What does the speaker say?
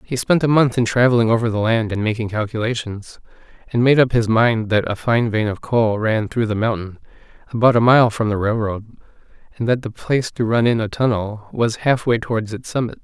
He spent a month in traveling over the land and making calculations, and made up his mind that a fine vein of coal ran through the mountain, about a mile from the railroad, and that the place to run in a tunnel was halfway towards its summit.